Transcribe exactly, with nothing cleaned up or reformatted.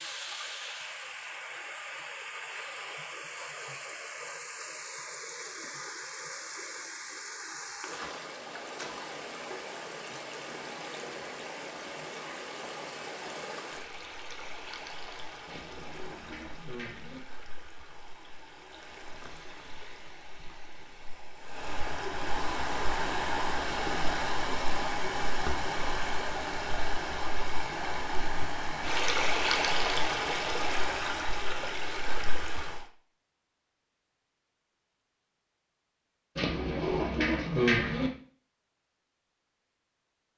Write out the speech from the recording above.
Mm. Mm.